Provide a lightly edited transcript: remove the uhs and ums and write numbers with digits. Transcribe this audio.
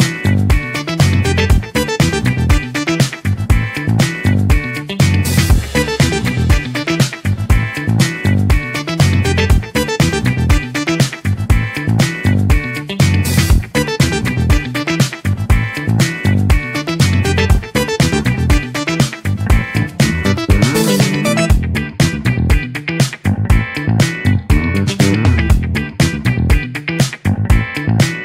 (no speech)